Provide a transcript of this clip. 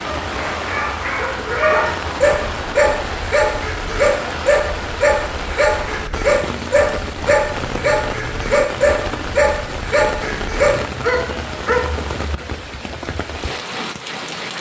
(no speech)